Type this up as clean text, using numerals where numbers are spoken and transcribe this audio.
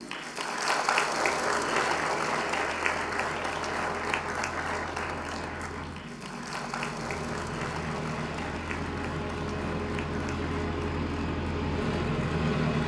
(no speech)